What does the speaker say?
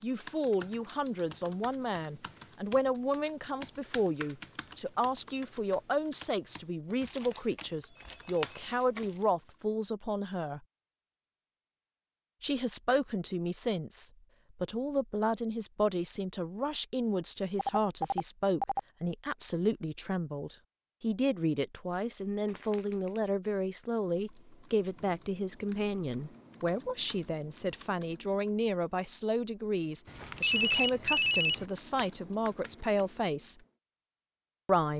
You fool, you hundreds on one man, and when a woman comes before you to ask you for your own sakes to be reasonable creatures, your cowardly wrath falls upon her. She has spoken to me since, but all the blood in his body seemed to rush inwards to his heart as he spoke, and he absolutely trembled. He did read it twice, and then, folding the letter very slowly, gave it back to his companion. "Where was she then?" said Fanny, drawing nearer by slow degrees, as she became accustomed to the sight of Margaret's pale face. "Rhyme,"